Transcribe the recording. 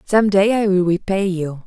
Someday I will repay you.